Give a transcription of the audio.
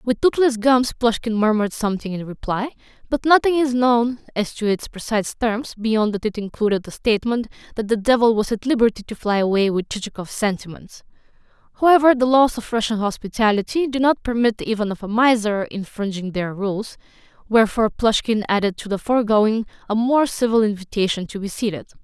With Toothless Gums, Plushkin murmured something in reply, but nothing is known as to its precise terms beyond that it included a statement that the devil was at liberty to fly away with Chichikov's sentiments. However, the laws of Russian hospitality do not permit even of a miser infringing their rules, wherefore Plushkin added to the foregoing a more civil invitation to be seated.